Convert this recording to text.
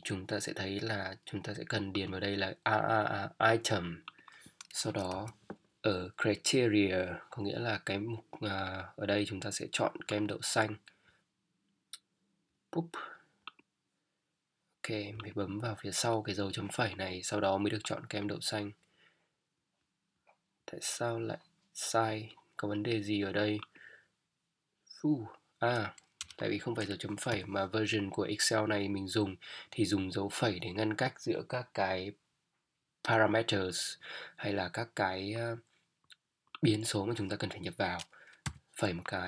chúng ta sẽ thấy là chúng ta sẽ cần điền vào đây là item, sau đó ở criteria có nghĩa là cái mục ở đây chúng ta sẽ chọn kem đậu xanh. Ok, phải bấm vào phía sau cái dấu chấm phẩy này, sau đó mới được chọn kem đậu xanh. Tại sao lại sai? Có vấn đề gì ở đây? Tại vì không phải dấu chấm phẩy mà version của Excel này mình dùng thì dùng dấu phẩy để ngăn cách giữa các cái parameters hay là các cái biến số mà chúng ta cần phải nhập vào. Phẩy một cái